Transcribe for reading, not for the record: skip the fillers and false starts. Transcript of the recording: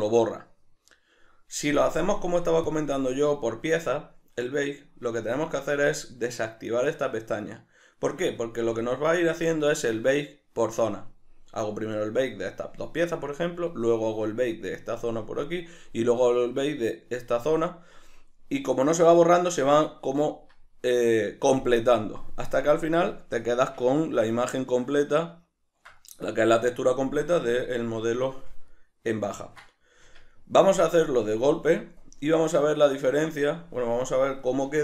lo borra. Si lo hacemos como estaba comentando yo por pieza, el bake, lo que tenemos que hacer es desactivar esta pestaña. ¿Por qué? Porque lo que nos va a ir haciendo es el bake por zona. Hago primero el bake de estas dos piezas, por ejemplo, luego hago el bake de esta zona por aquí y luego hago el bake de esta zona. Y como no se va borrando, se van como completando, hasta que al final te quedas con la imagen completa, la que es la textura completa del modelo en baja. Vamos a hacerlo de golpe y vamos a ver la diferencia, bueno, vamos a ver cómo queda.